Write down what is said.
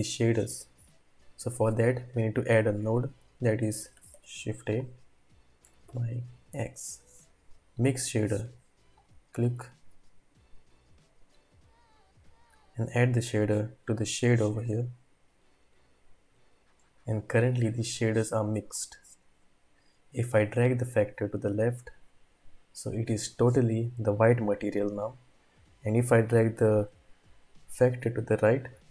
shaders. So for that we need to add a node, that is Shift A by X, mix shader, click and add the shader to the shade over here, and currently these shaders are mixed. If I drag the factor to the left, so it is totally the white material now, and if I drag the factor to the right,